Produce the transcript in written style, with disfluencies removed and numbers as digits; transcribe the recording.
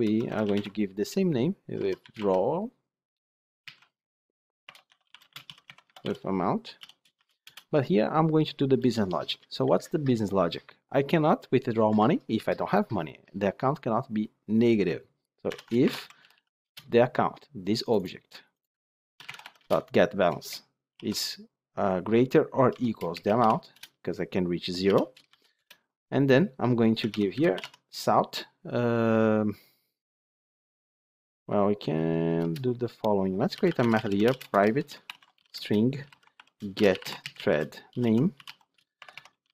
we are going to give the same name with draw with amount. But here I'm going to do the business logic. So what's the business logic? I cannot withdraw money if I don't have money. The account cannot be negative. So if the account, this object dot get balance, is greater or equals the amount, because I can reach 0, and then I'm going to give here south. Well, we can do the following. Let's create a method here, private string get thread name,